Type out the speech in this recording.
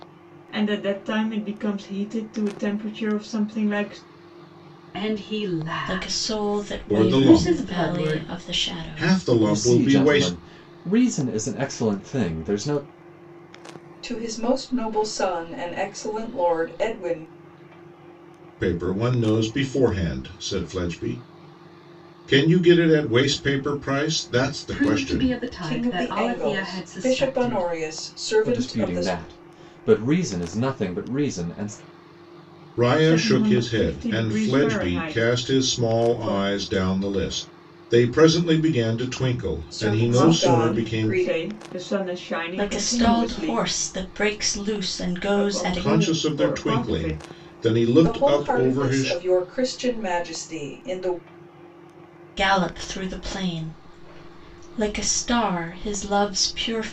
And at that time it becomes heated to a temperature of something like... And he laughed. Like a soul that waves in the belly of the shadow. Half the lump will be wasted. Reason is an excellent thing. There's no... To his most noble son and excellent lord, Edwin. Paper one knows beforehand, said Fledgeby. Can you get it at waste paper price? That's the question. To be of the type that Alethea had suspected. Bishop Honorius, servant of the... that. But reason is nothing but reason, and... Raya shook his head, and Fledgeby cast his small eyes down the list. They presently began to twinkle, and he no sooner became... The sun is shining like a stalled horse that breaks loose and goes at a... Conscious of their twinkling, then he looked up over his... of your Christian Majesty in the... Gallop through the plain. Like a star, his love's pure